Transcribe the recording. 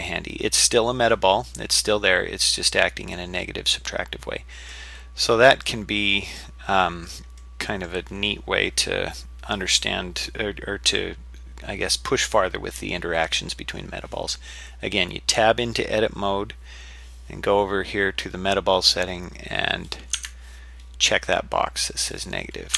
handy. It's still a metaball, it's still there, it's just acting in a negative subtractive way. So that can be kind of a neat way to understand, or to, I guess, push farther with the interactions between metaballs. Again, you tab into edit mode and go over here to the metaball setting and check that box that says negative.